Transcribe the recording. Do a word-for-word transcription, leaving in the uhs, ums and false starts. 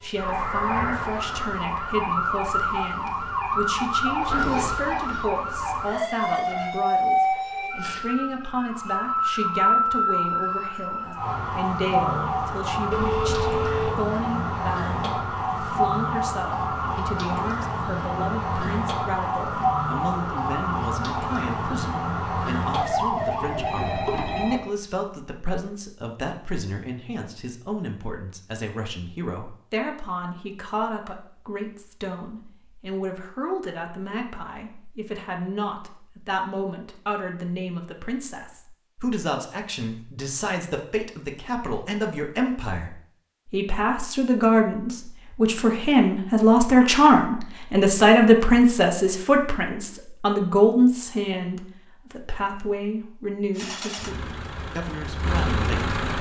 She had a fine, fresh turnip hidden close at hand, which she changed into a spirited horse, all saddled and bridled, and springing upon its back, she galloped away over hill and dale till she reached Thorny Valley, flung herself into the arms of her beloved Prince Raoul. Among them then was an Italian prisoner, an officer of the French army, and Nicholas felt that the presence of that prisoner enhanced his own importance as a Russian hero. Thereupon he caught up a great stone, and would have hurled it at the magpie, if it had not at that moment uttered the name of the princess. Kutuzov's action decides the fate of the capital and of your empire. He passed through the gardens, which for him had lost their charm, and the sight of the princess's footprints on the golden sand of the pathway renewed his grief. Governor's Brown